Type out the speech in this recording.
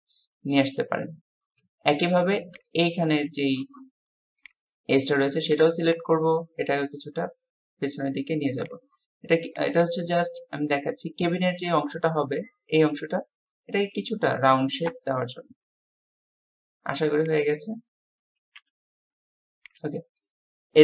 নিয়ে আসতে পারেন। একইভাবে এইখানের যেই এজটা রয়েছে সেটাও সিলেক্ট করব, এটাকে কিছুটা পেছনের দিকে নিয়ে যাব। এটা হচ্ছে জাস্ট আমি দেখাচ্ছি কেবিনের যে অংশটা হবে এই অংশটা এটাকে কিছুটা রাউন্ড শেপ দেওয়ার জন্য। আশা করি হয়ে গেছে। ওকে,